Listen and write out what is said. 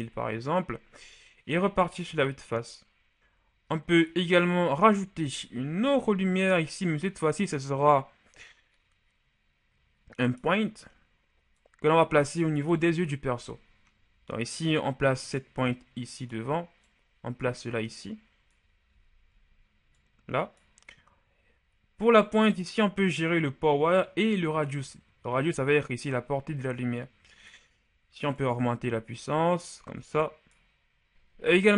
par exemple, et repartir sur la vue de face. On peut également rajouter une autre lumière ici, mais cette fois-ci, ce sera un point que l'on va placer au niveau des yeux du perso. Donc ici, on place cette point ici devant, on place cela ici, là. Pour la pointe ici, on peut gérer le power et le radius. Le radius, ça va être ici la portée de la lumière. Ici, on peut augmenter la puissance, comme ça. Et également,